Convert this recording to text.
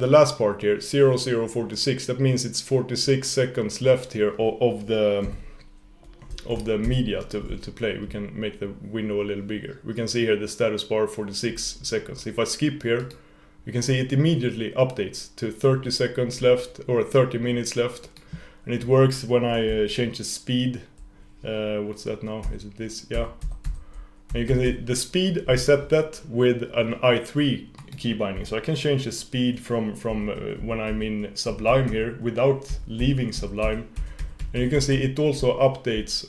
the last part here, 0046, that means it's 46 seconds left here of the media to play. We can make the window a little bigger. We can see here the status bar 46 seconds. If I skip here, you can see it immediately updates to 30 seconds left or 30 minutes left, and it works when I change the speed. What's that now? Is it this? Yeah. And you can see the speed, I set that with an i3 key binding, so I can change the speed from when I'm in Sublime here without leaving Sublime. And you can see it also updates